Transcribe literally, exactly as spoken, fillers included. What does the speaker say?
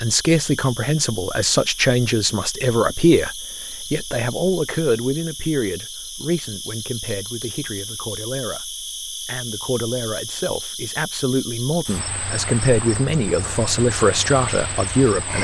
and scarcely comprehensible as such changes must ever appear, yet they have all occurred within a period recent when compared with the history of the Cordillera, and the Cordillera itself is absolutely modern as compared with many of the fossiliferous strata of Europe and